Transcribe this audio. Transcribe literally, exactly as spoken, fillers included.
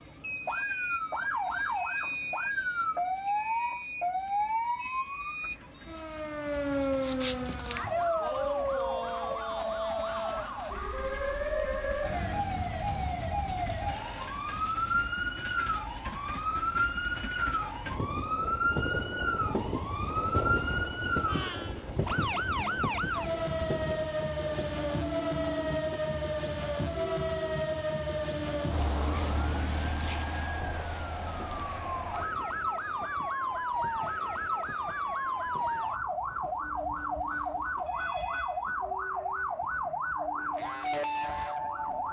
(no speech)